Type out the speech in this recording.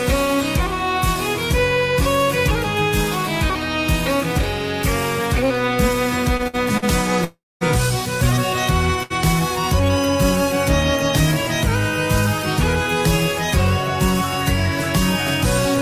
(no speech)